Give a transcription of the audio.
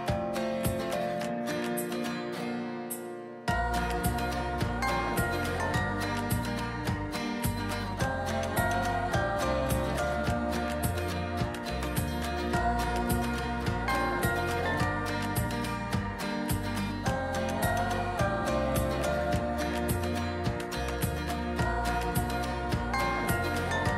(no speech)